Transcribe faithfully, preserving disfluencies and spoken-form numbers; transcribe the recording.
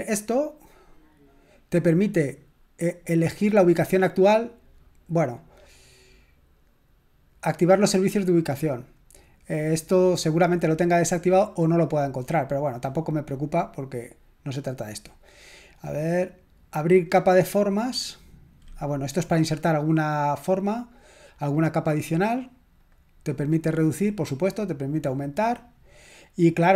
Esto te permite eh, elegir la ubicación actual, bueno, activar los servicios de ubicación. Eh, esto seguramente lo tenga desactivado o no lo pueda encontrar, pero bueno, tampoco me preocupa porque no se trata de esto. A ver, abrir capa de formas. Ah, bueno, esto es para insertar alguna forma, alguna capa adicional. Te permite reducir, por supuesto, te permite aumentar. Y claro,